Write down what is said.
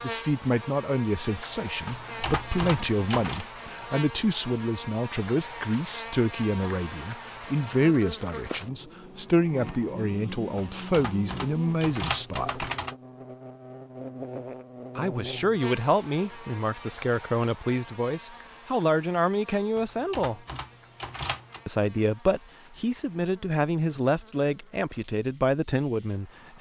This feat made not only a sensation, but plenty of money, and the two swindlers now traversed Greece, Turkey and Arabia in various directions, stirring up the Oriental old fogies in amazing style. "I was sure you would help me," remarked the Scarecrow in a pleased voice. "How large an army can you assemble?" This idea, but he submitted to having his left leg amputated by the Tin Woodman,